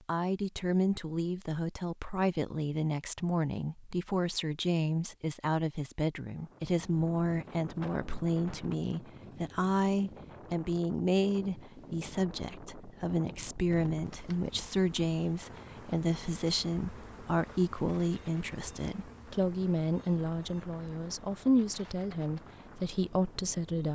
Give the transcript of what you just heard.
I determined to leave the hotel privately the next morning, before Sir James is out of his bedroom. It is more and more plain to me that I am being made the subject of an experiment in which Sir James and the physician are equally interested. Clergymen and large employers often used to tell him that he ought to settle down.